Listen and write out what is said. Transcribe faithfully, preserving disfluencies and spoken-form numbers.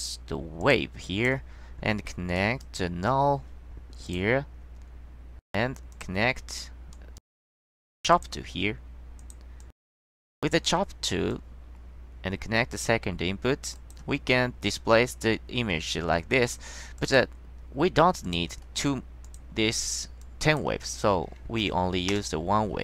the wave here and connect the null here and connect chop to here. With the chop to and connect the second input, we can displace the image like this, but uh, we don't need two this ten waves, so we only use the one wave.